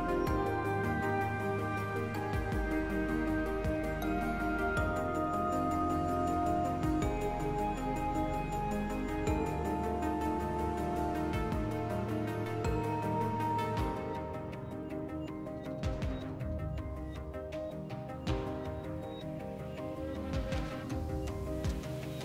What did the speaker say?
(no speech)